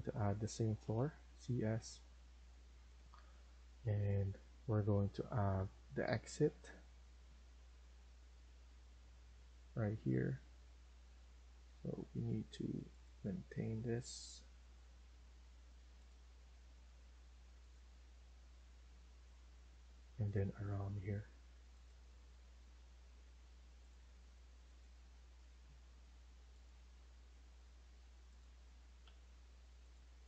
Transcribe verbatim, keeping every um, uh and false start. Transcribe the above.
to add the same floor, C S, and we're going to add the exit right here. So we need to maintain this. And then around here.